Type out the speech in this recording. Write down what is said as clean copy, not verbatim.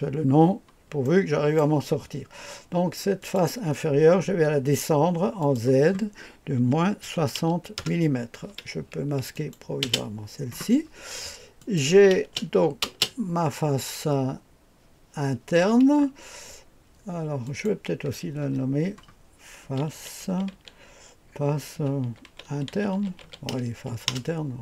C'est le nom, pourvu que j'arrive à m'en sortir. Donc cette face inférieure, je vais la descendre en Z de moins 60 mm. Je peux masquer provisoirement celle-ci. J'ai donc ma face interne. Alors je vais peut-être aussi la nommer face interne. Bon, allez, face interne.